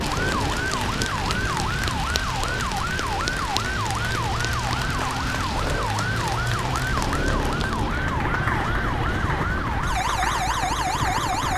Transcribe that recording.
(no speech)